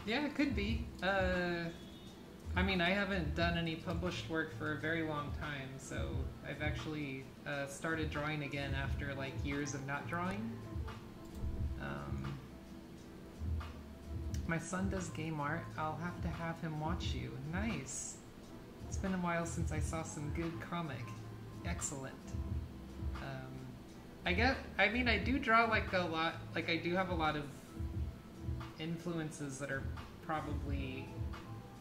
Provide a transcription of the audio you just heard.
Yeah, it could be. I mean, I haven't done any published work for a very long time, so I've actually started drawing again after like years of not drawing. My son does game art. I'll have to have him watch you. Nice. It's been a while since I saw some good comic. Excellent. I do draw like a lot, like I do have a lot of influences that are probably